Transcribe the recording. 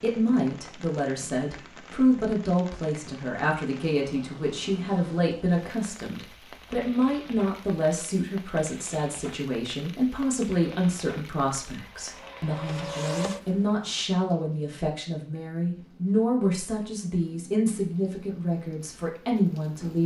It might, the letter said, prove but a dull place to her after the gaiety to which she had of late been accustomed, but it might not the less suit her present sad situation and possibly uncertain prospects. The humble and not shallow in the affection of Mary, nor were such as these insignificant records for anyone to leave